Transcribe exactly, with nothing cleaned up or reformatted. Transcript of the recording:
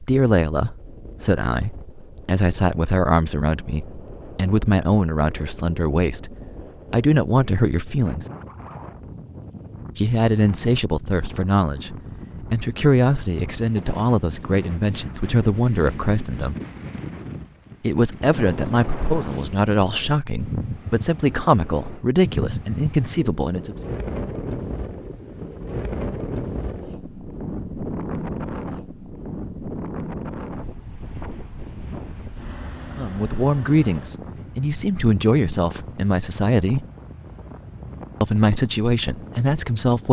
"Dear Layla," said I, as I sat with her arms around me, and with my own around her slender waist, "I do not want to hurt your feelings." She had an insatiable thirst for knowledge, and her curiosity extended to all of those great inventions which are the wonder of Christendom. It was evident that my proposal was not at all shocking, but simply comical, ridiculous, and inconceivable in its absurdity. "Come with warm greetings, and you seem to enjoy yourself in my society." "In my situation, and ask himself what